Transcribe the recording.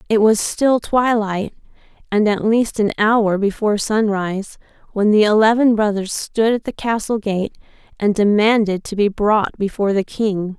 It was still twilight, and at least an hour before sunrise, when the 11 brothers stood at the castle gate and demanded to be brought before the king.